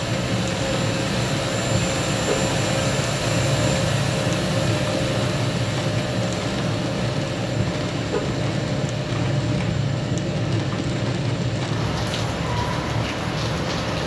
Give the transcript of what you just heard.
(no speech)